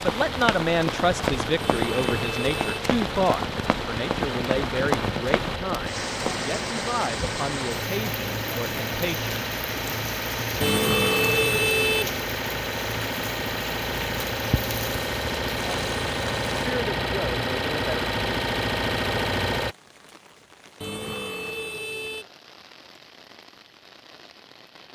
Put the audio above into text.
But let not a man trust his victory over his nature too far, for nature will lay very great time, yet revive upon the occasion or temptation. Spirit of Job may do better.